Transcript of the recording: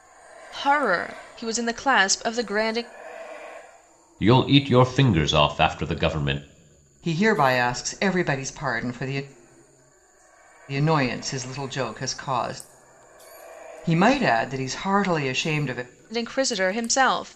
Horror! He was in the clasp of the Grand... You'll eat your fingers off after the government. He hereby asks everybody's pardon for the annoyance his little joke has caused. He might add that he's heartily ashamed of it. The Inquisitor himself.